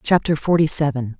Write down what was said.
Chapter 47.